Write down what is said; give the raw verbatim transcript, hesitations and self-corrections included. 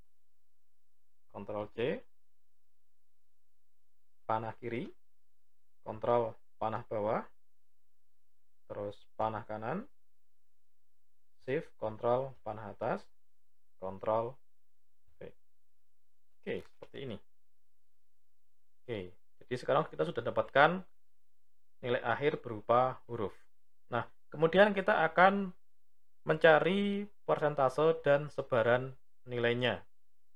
Ctrl C, panah kiri, Ctrl panah bawah, terus panah kanan, Shift, Ctrl panah atas, Ctrl V. Oke, seperti ini. Oke, jadi sekarang kita sudah dapatkan nilai akhir berupa huruf. Nah, kemudian kita akan mencari persentase dan sebaran nilainya.